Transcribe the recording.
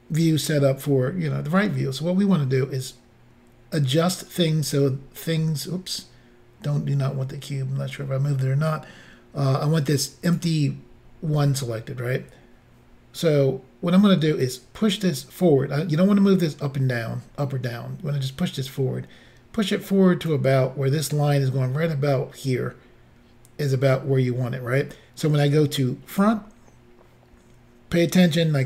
view set up for, you know, the right view. So what we want to do is adjust things so things, oops, do not want the cube. I'm not sure if I moved it or not. I want this empty one selected, right? So what I'm going to do is push this forward. You don't want to move this up and down, up or down. You want to just push this forward. Push it forward to about where this line is going, right about here is about where you want it, right? So when I go to front, pay attention, like